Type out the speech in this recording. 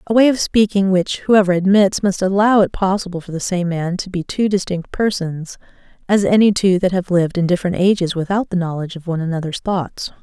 a way of speaking which whoever admits must allow it possible for the same man to be two distinct persons, as any two that have lived in different ages without the knowledge of one another's thoughts.